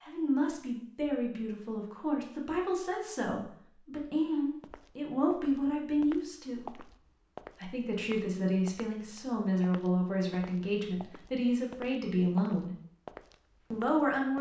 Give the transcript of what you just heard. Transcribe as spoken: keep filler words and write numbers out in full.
Heaven must be very beautiful, of course. The Bible says so. But Anne, it won't be what I've been used to. I think the truth is that he is feeling so miserable over his wrecked engagement that he is afraid to be alone. Low or unworthy